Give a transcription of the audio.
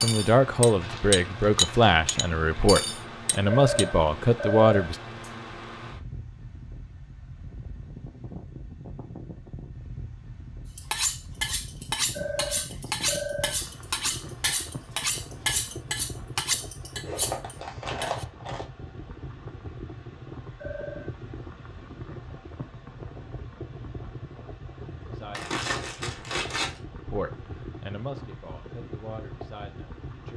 From the dark hull of the brig broke a flash and a report, and a musket ball cut the water. And a musket ball hit the water beside them.